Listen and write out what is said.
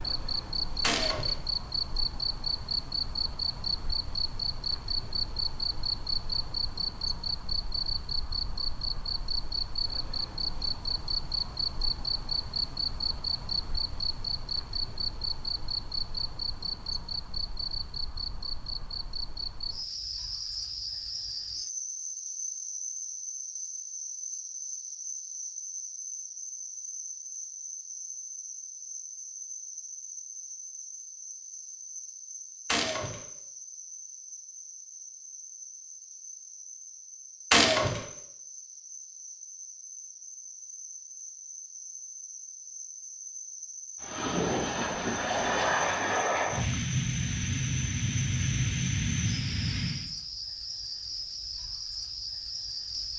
(no speech)